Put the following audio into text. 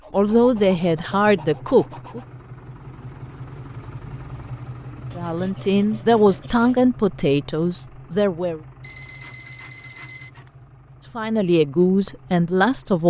Although they had hired the cook, Valentine, there was tongue and potatoes, there were finally a goose, and last of all,